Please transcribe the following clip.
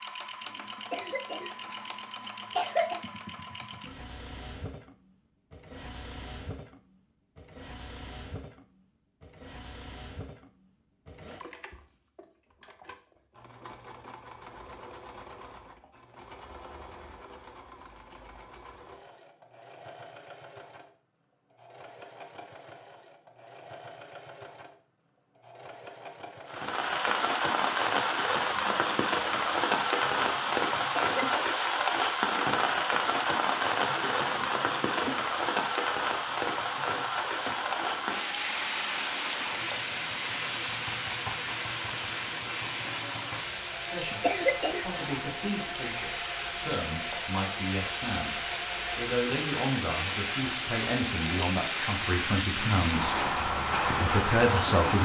Possible to feed creatures. Terms might be yes can. Although Lady Ongar has refused to pay anything beyond that trumpery £20 and prepared herself with